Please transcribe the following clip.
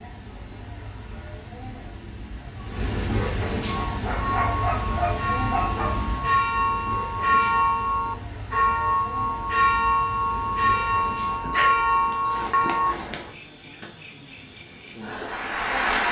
(no speech)